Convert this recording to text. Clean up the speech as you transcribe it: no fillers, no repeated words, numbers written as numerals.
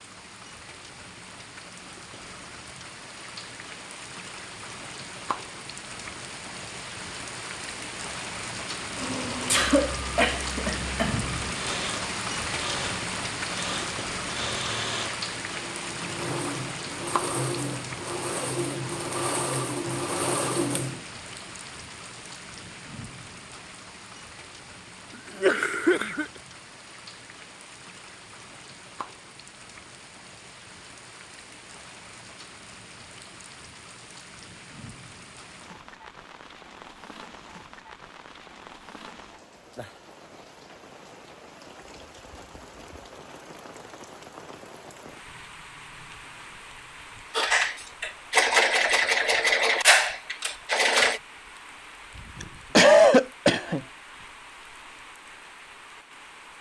(no speech)